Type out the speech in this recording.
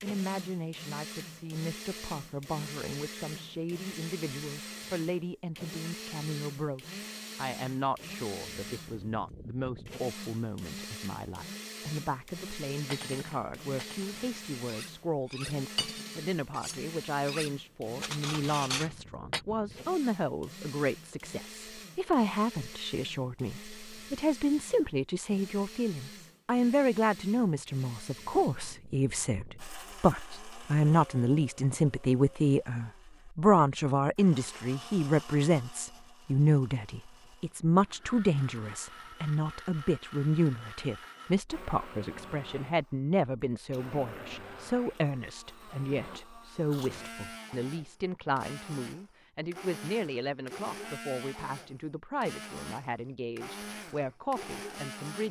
In imagination I could see Mr. Parker bartering with some shady individual for Lady Enterdean's cameo brooch. I am not sure that this was not the most awful moment of my life. On the back of the plain visiting card were a few hasty words scrawled in pencil. The dinner party, which I arranged for in the Milan restaurant, was, on the whole, a great success. If I haven't, she assured me, it has been simply to save your feelings. I am very glad to know, Mr. Moss, of course, Eve said. But I am not in the least in sympathy with the, branch of our industry he represents. You know, Daddy, it's much too dangerous and not a bit remunerative. Mr. Parker's expression had never been so boyish, so earnest, and yet so wistful. The least inclined to move, and it was nearly 11 o'clock before we passed into the private room I had engaged, where coffee and some bridge